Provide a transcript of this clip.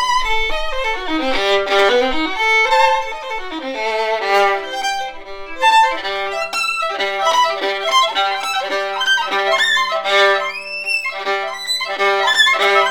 (no speech)